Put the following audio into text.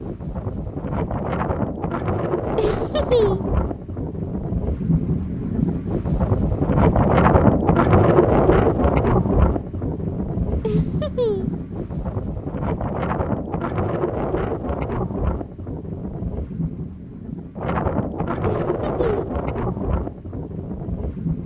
(no speech)